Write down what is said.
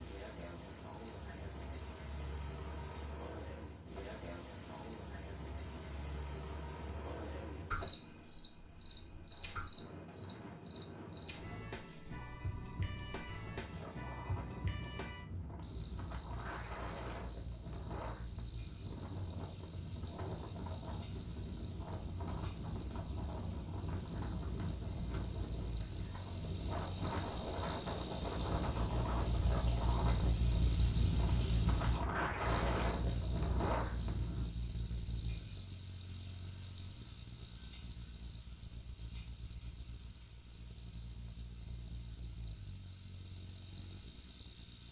(no speech)